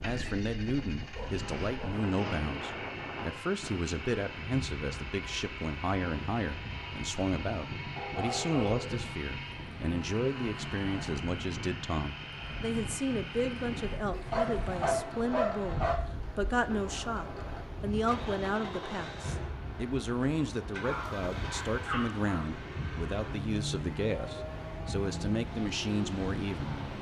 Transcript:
As for Ned Newton, his delight knew no bounds. At first he was a bit apprehensive as the big ship went higher and higher and swung about, but he soon lost his fear and enjoyed the experience as much as did Tom. They had seen a big bunch of elk headed by a splendid bull, but got no shot, and the elk went out of the pass. It was arranged that the Red Cloud would start from the ground without the use of the gas, so as to make the machines more even.